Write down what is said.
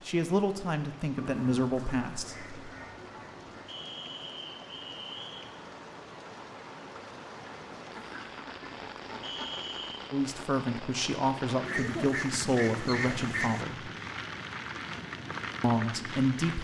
She has little time to think of that miserable past. Least fervent which she offers up for the guilty soul of her wretched father. Longs and deep